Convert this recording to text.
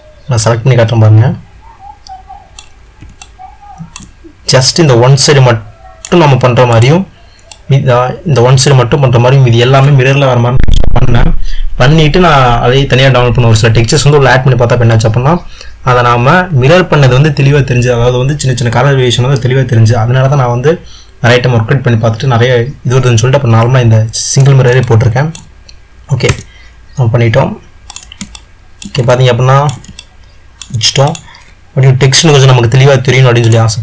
நான் செலக்ட் பண்ணி காட்டுறேன் பாருங்க. ஜஸ்ட் இந்த ஒன் சைடு மட்டும் நம்ம பண்ணுற மாதிரியும் இந்த ஒன் சைடு மட்டும் பண்ணுற மாதிரியும் இது எல்லாமே மிரரில் வர மாதிரி பண்ணிவிட்டு நான் அதையே தனியாக டவுன்லோட் பண்ண ஒரு சில டெக்ஸ்சர்ஸ் வந்து உள்ள ஆட் பண்ணி பார்த்தா என்னாச்சு அப்படின்னா அதை நாம் மிரர் பண்ணது வந்து தெளிவாக தெரிஞ்சு, அதாவது வந்து சின்ன சின்ன கலர் வேரியேஷன் வந்து தெளிவாக தெரிஞ்சு. அதனால தான் நான் வந்து நிறைய டைம் ஒர்க் அவுட் பண்ணி பார்த்துட்டு நிறைய இது வருதுன்னு சொல்லிட்டு அப்புறம் நார்மலாக இந்த சிங்கிள் மிரரே போட்டிருக்கேன். ஓகே நம்ம பண்ணிட்டோம். ஓகே பார்த்தீங்க அப்படின்னா வச்சுட்டோம். அப்படியும் டெக்ஸ்ட் கொஞ்சம் நமக்கு தெளிவாக தெரியணும் அப்படின்னு சொல்லி ஆசை